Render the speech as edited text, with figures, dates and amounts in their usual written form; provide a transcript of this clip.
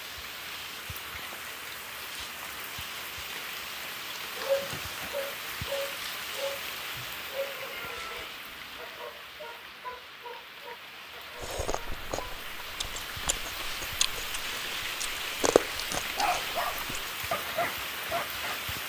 (no speech)